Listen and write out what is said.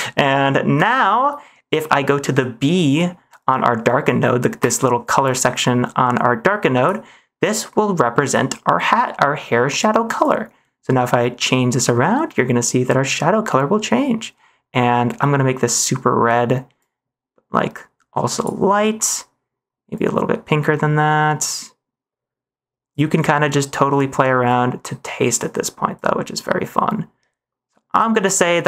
And now, if I go to the B on our darken node, this little color section on our darken node, this will represent our hair shadow color. So now if I change this around, you're going to see that our shadow color will change. And I'm going to make this super red, like also light, maybe a little bit pinker than that. You can kind of just totally play around to taste at this point though, which is very fun. I'm going to say